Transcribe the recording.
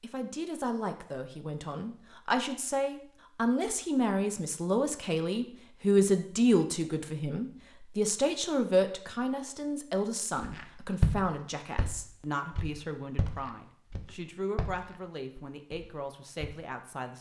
"If I did as I like, though," he went on, "I should say, unless he marries Miss Lois Cayley, who is a deal too good for him, the estate shall revert to Kynaston's eldest son, a confounded jackass." Not appease her wounded pride. She drew a breath of relief when the 8 girls were safely outside the